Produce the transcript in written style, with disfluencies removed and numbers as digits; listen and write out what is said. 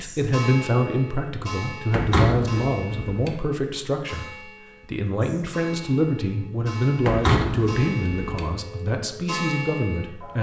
It had been found impracticable to have devised models of a more perfect structure. The enlightened friends to liberty would have been obliged to abandon the cause of that species of government, as